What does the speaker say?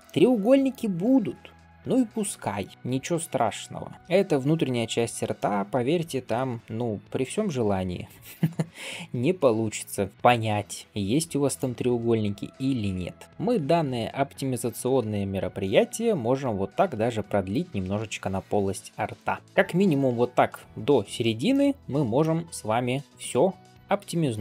Треугольники будут. Ну и пускай, ничего страшного. Это внутренняя часть рта, поверьте, там, при всем желании не получится понять, есть у вас там треугольники или нет. Мы данное оптимизационное мероприятие можем вот так даже продлить немножечко на полость рта. Как минимум вот так до середины мы можем с вами все оптимизировать.